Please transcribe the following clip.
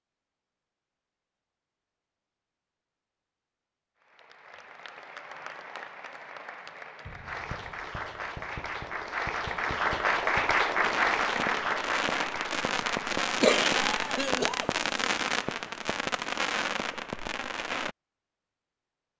(no speech)